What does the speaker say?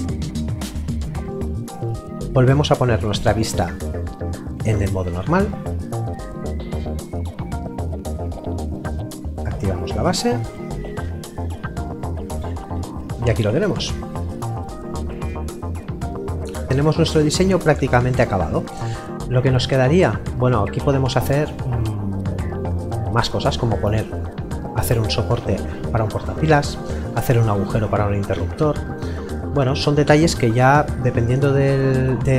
Volvemos a poner nuestra vista en el modo normal. Activamos la base. Y aquí lo tenemos. Tenemos nuestro diseño prácticamente acabado. Lo que nos quedaría, bueno, aquí podemos hacer más cosas, como hacer un soporte para un portapilas, hacer un agujero para un interruptor. Bueno, son detalles que ya, dependiendo de